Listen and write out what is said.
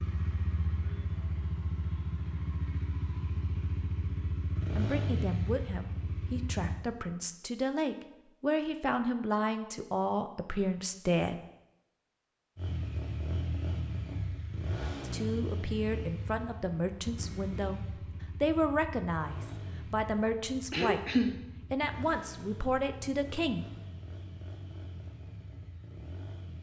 and bringing them with him, he dragged the prince to the lake, where he found him lying to all appearance dead. The two appeared in front of the merchant's window. They were recognized by the merchant's wife, and at once reported to the king.